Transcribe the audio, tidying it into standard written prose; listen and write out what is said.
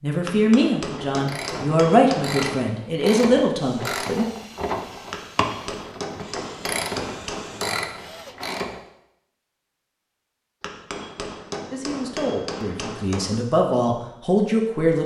Never fear me, Uncle John. You are right, my good friend. It is a little tongue. As he was told, please, and above all, hold your queer little